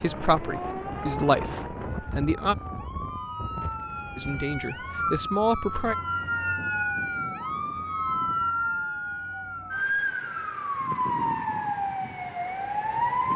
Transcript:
his property, his life, and the honor is in danger. The small proprietor